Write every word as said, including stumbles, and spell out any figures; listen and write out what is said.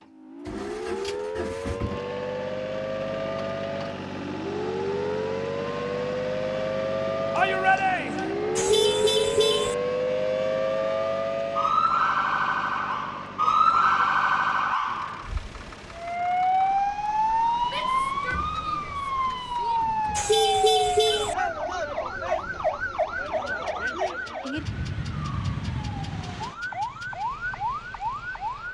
Are you ready?